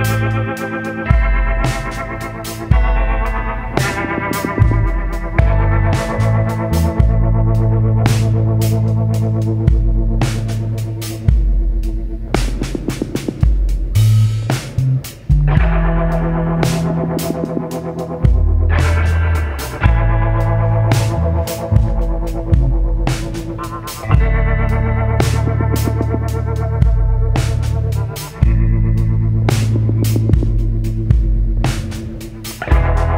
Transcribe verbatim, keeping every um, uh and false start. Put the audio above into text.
(no speech)